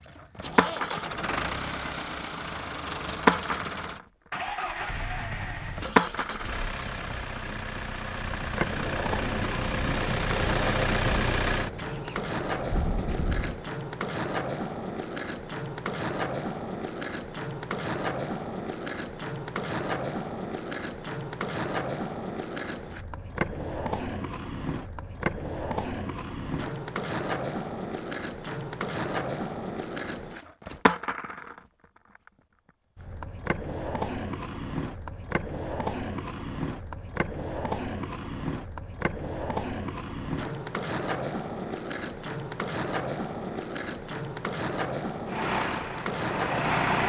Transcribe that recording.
(no speech)